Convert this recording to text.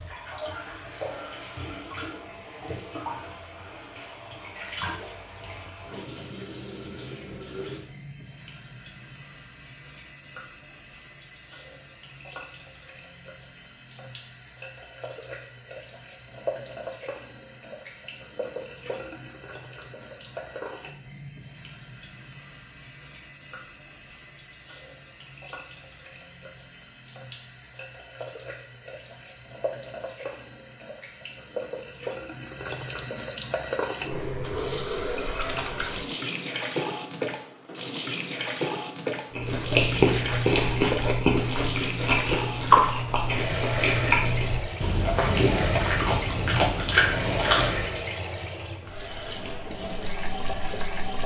(no speech)